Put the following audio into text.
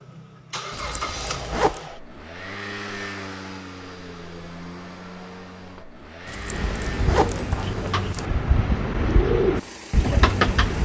(no speech)